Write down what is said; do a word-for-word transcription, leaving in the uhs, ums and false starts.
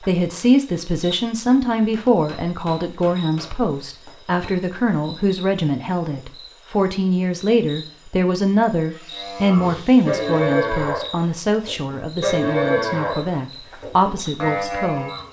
They had seized this position some time before and called it Gorham's Post, after the colonel whose regiment held it. Fourteen years later there was another and more famous Gorham's Post on the south shore of the St Lawrence near Quebec, opposite Wolfe's Cove.